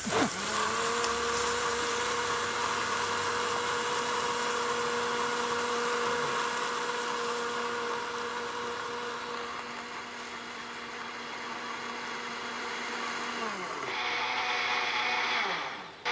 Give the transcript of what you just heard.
(no speech)